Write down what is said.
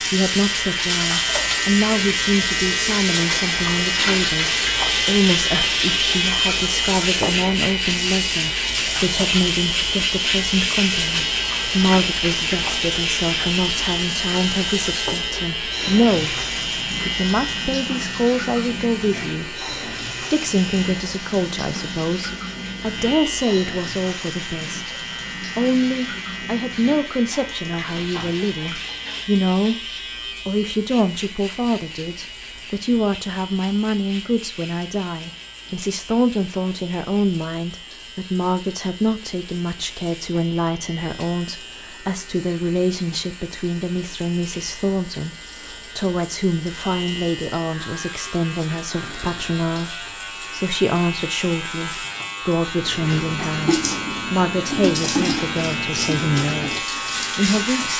He had not said why, and now he seemed to be examining something on the table, almost as if he had discovered an unopened letter which had made him forget the present company. Margaret was vexed with herself for not having timed her visit at him. "No, if you must pay these calls, I will go with you. Dixon think it is a coach, I suppose. I dare say it was all for the best. Only I had no conception of how you were living, you know, or if you don't, your poor father did, that you are to have my money and goods when I die." Mrs. Thornton thought in her own mind that Margaret had not taken much care to enlighten her aunt as to the relationship between the Mr. and Mrs. Thornton, towards whom the fine lady aunt was extending her soft patronage, so she answered shortly, broad with trembling hands. Margaret hated not the girl to say no. In her weak